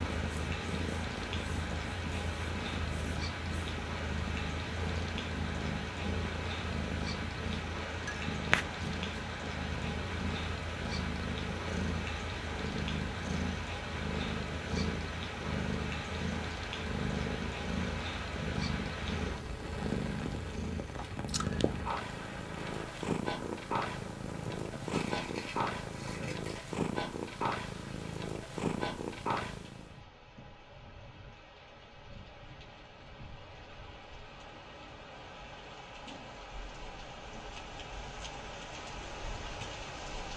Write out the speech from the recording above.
(no speech)